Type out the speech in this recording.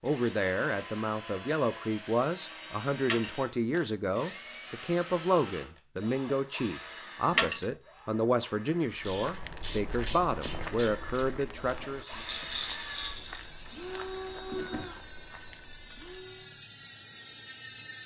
Over there at the mouth of Yellow Creek was, 120 years ago, the camp of Logan, the Mingo chief. Opposite, on the West Virginia shore, Shaker's Bottom, where occurred the treacherous